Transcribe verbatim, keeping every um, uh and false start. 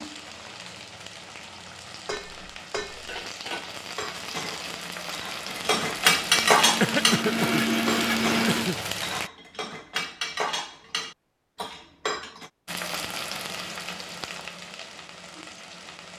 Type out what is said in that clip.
(no speech)